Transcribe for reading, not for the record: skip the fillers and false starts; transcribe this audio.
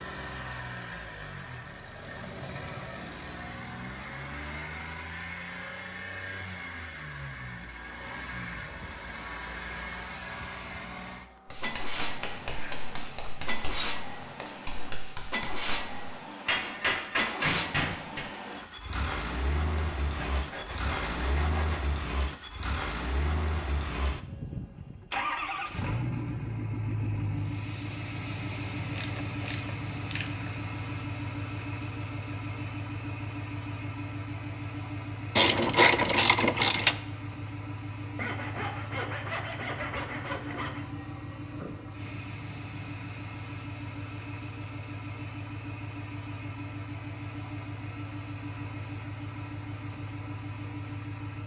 (no speech)